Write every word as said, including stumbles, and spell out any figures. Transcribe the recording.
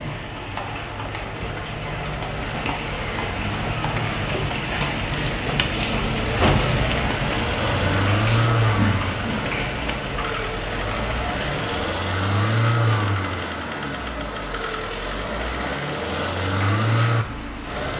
(no speech)